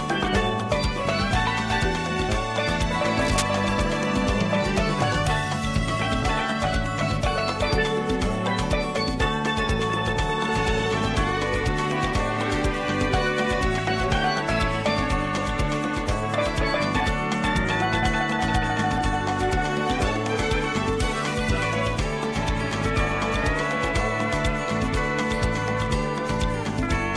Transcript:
(no speech)